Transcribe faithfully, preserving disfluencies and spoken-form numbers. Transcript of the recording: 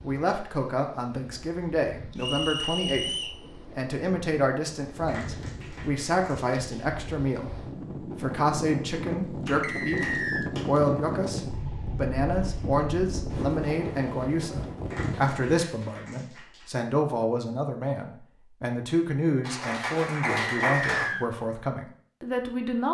We left Coca on Thanksgiving Day, November twenty-eighth, and to imitate our distant friends, we sacrificed an extra meal. Fricasseed chicken, jerked beef, boiled yuccas, bananas, oranges, lemonade, and guayusa. After this bombardment, Sandoval was another man, and the two canoes and four Indians we wanted were forthcoming. That we do not